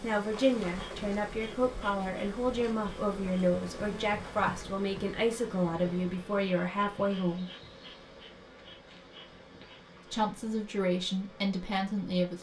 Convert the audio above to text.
Now, Virginia, turn up your coat collar and hold your muff over your nose, or Jack Frost will make an icicle out of you before you are halfway home. Chances of duration, independently of its